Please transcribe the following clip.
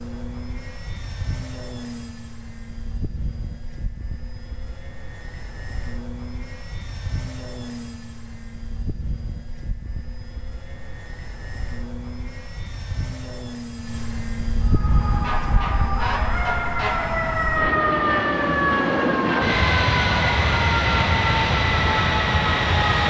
(no speech)